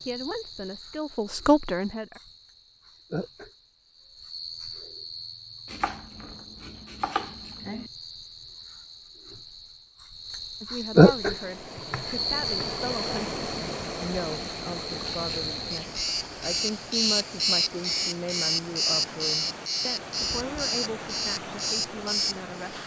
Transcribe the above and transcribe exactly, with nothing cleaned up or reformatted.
He had once been a skillful sculptor and had... Uh. Okay. As we had already heard, Kristabi, his fellow princess. No, Uncle Father, we can't. I think too much of my things to name my new offering. Then, before we were able to snatch a tasty luncheon at a restaurant,